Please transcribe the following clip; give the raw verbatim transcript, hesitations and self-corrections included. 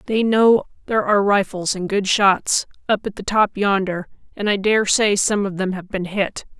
They know there are rifles and good shots up at the top yonder, and I dare say some of them have been hit.